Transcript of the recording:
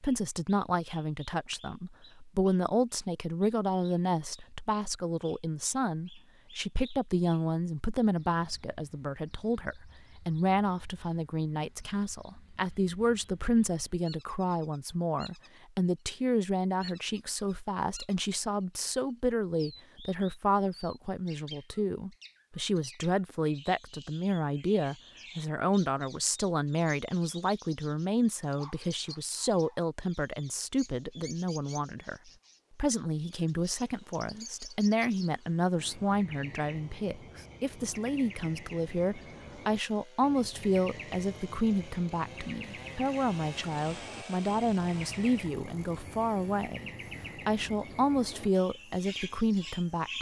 Princess did not like having to touch them, but when the old snake had wriggled out of the nest to bask a little in the sun, she picked up the young ones and put them in a basket as the bird had told her, and ran off to find the Green Knight's castle. At these words the princess began to cry once more, and the tears ran down her cheeks so fast, and she sobbed so bitterly that her father felt quite miserable too. But she was dreadfully vexed at the mere idea, as her own daughter was still unmarried and was likely to remain so because she was so ill-tempered and stupid that no one wanted her. Presently he came to a second forest, and there he met another swineherd driving pigs. "If this lady comes to live here, I shall almost feel as if the queen had come back to me. Farewell, my child. My daughter and I must leave you and go far away. I shall almost feel as if the queen had come back